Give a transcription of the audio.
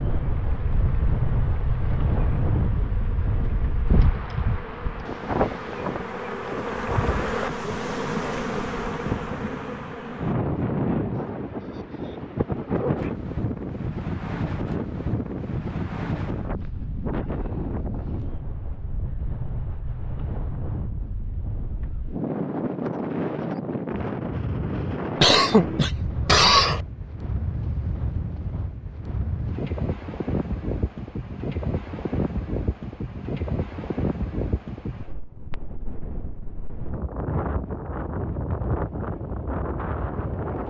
(no speech)